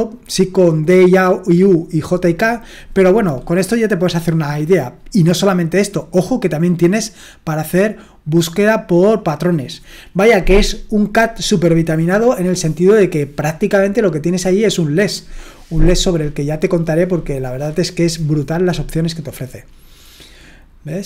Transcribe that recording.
sí con D, y U y J y K, pero bueno, con esto ya te puedes hacer una idea. Y no solamente esto, ojo que también tienes para hacer búsqueda por patrones. Vaya que es un CAD súper vitaminado en el sentido de que prácticamente lo que tienes allí es un LES sobre el que ya te contaré porque la verdad es que es brutal las opciones que te ofrece. ¿Ves?